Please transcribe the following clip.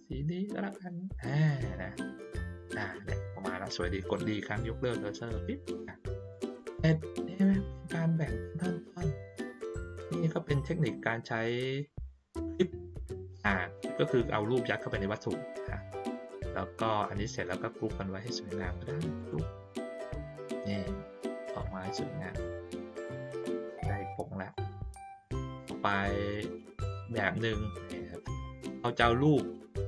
สีนี้ก็แล้วกันเนี่ยประมาณนั้นสวยดีกดดีครั้งยกเลิกเลเซอร์ปิ๊บเห็นไหมการแบ่งต้นนี่ก็เป็นเทคนิคการใช้คลิปก็คือเอารูปยัดเข้าไปในวัตถุแล้วก็อันนี้เสร็จแล้วก็กรุ๊ปกันไว้ให้สวยงามก็ได้นี่ออกมาให้สวยงามได้ปกแล้วต่อไปแบบหนึ่งเราจะเอารูป